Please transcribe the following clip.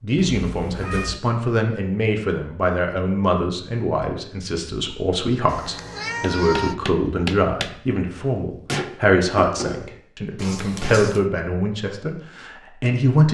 These uniforms had been spun for them and made for them by their own mothers and wives and sisters or sweethearts. His words were cold and dry, even formal. Harry's heart sank, being compelled to abandon Winchester, and he wanted